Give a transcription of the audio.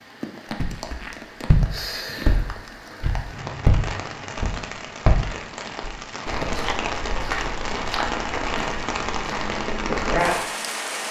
(no speech)